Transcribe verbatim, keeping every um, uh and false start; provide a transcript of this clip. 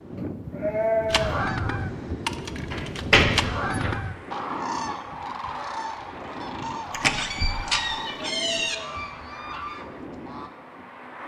(no speech)